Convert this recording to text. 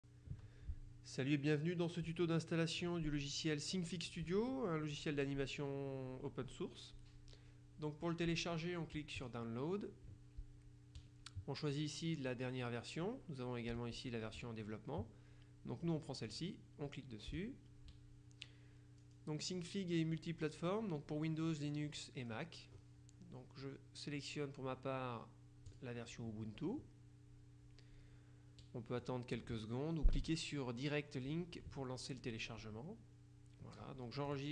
Salut et bienvenue dans ce tuto d'installation du logiciel SyncFix Studio, un logiciel d'animation open source. Donc pour le télécharger, on clique sur Download. On choisit ici la dernière version. Nous avons également ici la version en développement. Donc nous on prend celle-ci, on clique dessus. Donc SyncFig est multiplateforme, donc pour Windows, Linux et Mac. Donc je sélectionne pour ma part la version Ubuntu. On peut attendre quelques secondes ou cliquer sur Direct Link pour lancer le téléchargement. Voilà, donc j'enregistre